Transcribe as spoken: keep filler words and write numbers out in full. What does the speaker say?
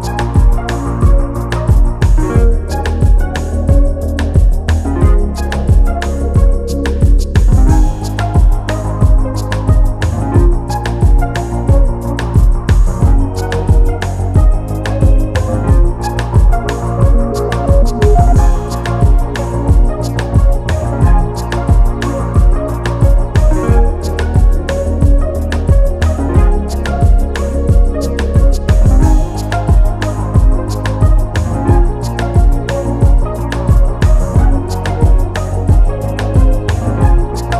(no speech)